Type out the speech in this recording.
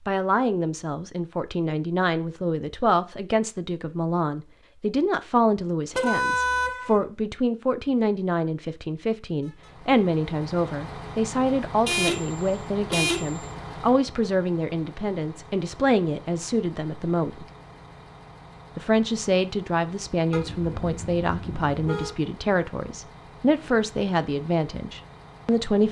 By allying themselves in 1499 with Louis XII against the Duke of Milan, they did not fall into Louis's hands, for between 1499 and 1515, and many times over, they sided alternately with and against him, always preserving their independence and displaying it as suited them at the moment. The French essayed to drive the Spaniards from the points they had occupied in the disputed territories, and at first they had the advantage. On the 25th